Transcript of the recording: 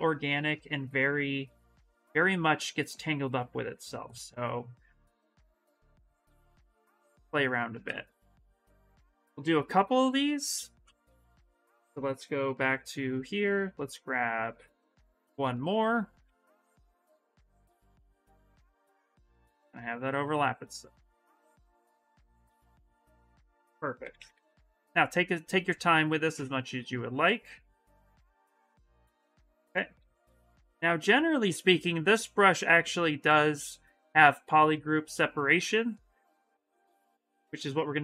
organic and very, very much gets tangled up with itself. So play around a bit. We'll do a couple of these. So let's go back to here. Let's grab one more. I have that overlap itself. Perfect. Now take your time with this as much as you would like. Okay. Now, generally speaking, this brush actually does have polygroup separation, which is what we're going to